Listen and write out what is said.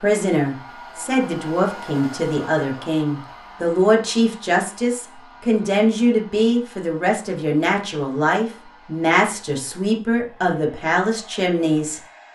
"Prisoner," said the Dwarf King to the other king, "the Lord Chief Justice condemns you to be, for the rest of your natural life, Master Sweeper of the palace chimneys."